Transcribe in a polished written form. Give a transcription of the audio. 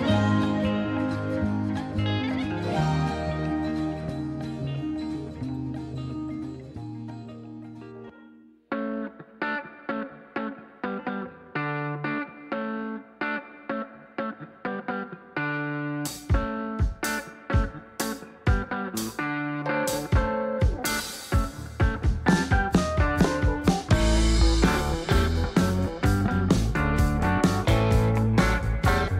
(no speech)